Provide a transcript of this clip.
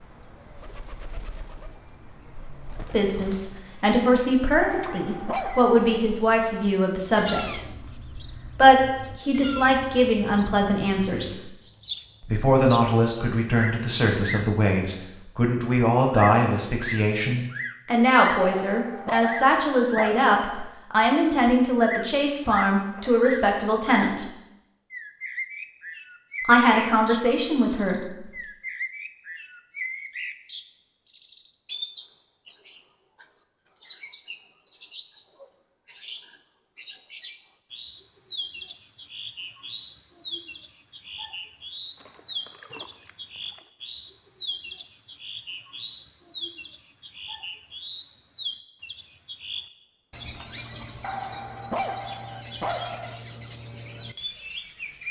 business, and to foresee perfectly what would be his wife's view of the subject. But he disliked giving unpleasant answers. Before the Nautilus could return to the surface of the waves, couldn't we all die of asphyxiation? And now, Poyser, as Satchel is laid up, I am intending to let the Chase farm to a respectable tenant. I had a conversation with her.